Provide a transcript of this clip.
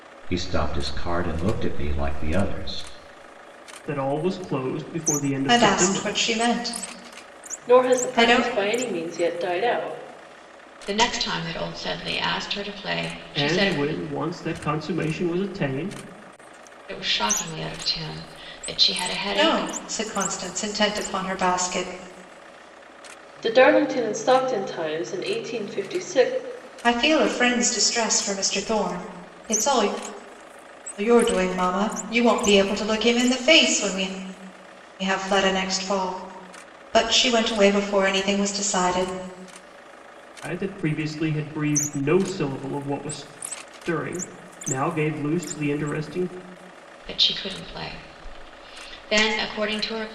He stopped his cart and looked at me like the others. That all was closed before the end of September. I'd asked what she meant. Nor has the presence by any means yet died out. The next time that old Sedley asked her to play, she said when once that consummation was attained... It was shockingly out of tune that she had a headache. No, said Constance, intent upon her basket. The Darlington and Stockton Times in 1856... I feel a friend's distress for Mr. Thorne. It's all you're doing, Mama. You won't be able to look him in the face when we have Fleda next fall. But she went away before anything was decided. I that previously had breathed no syllable of what was stirring, now gave loose to the interesting that she couldn't play. Then, according to her